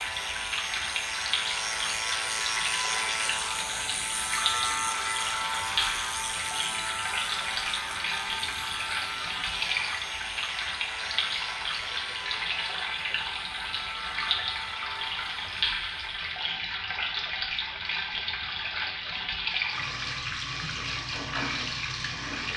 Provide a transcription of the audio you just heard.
(no speech)